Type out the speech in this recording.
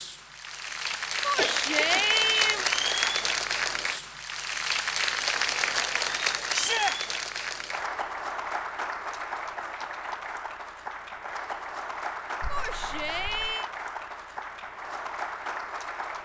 Shame. Shit. For shame.